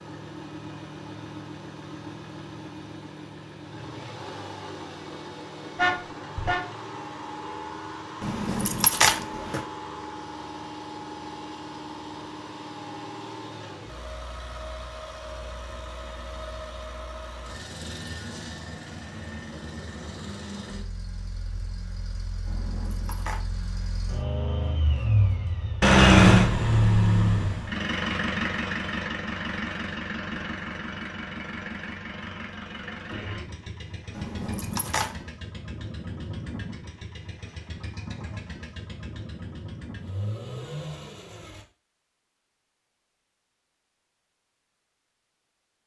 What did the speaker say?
(no speech)